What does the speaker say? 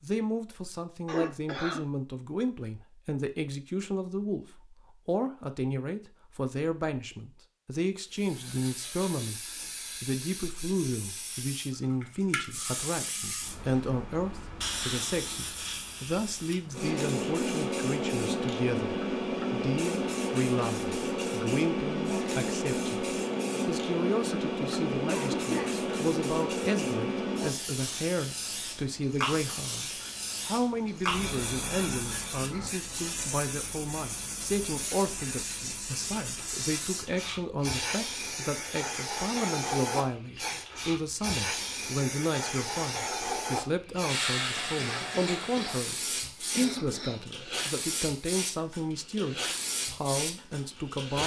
they moved for something like the imprisonment of Gwynplaine and the execution of the wolf, or, at any rate, for their banishment. They exchanged in its firmament the deep effluvium, which is in infinity attraction, and on earth the sexy. Thus lived these unfortunate creatures together, dear, beloved, Gwynplaine accepted. His curiosity to see the magistrates was about as great as the hare to see the greyhound. How many believers in angels are listened to by the Almighty? Setting orthodoxy aside, they took action on the fact that Acts of Parliament were violated. In the summer, when the nights were fine, he slept outside the home. On the contrary, hints were scattered that it contained something mysterious. Howl and took a bath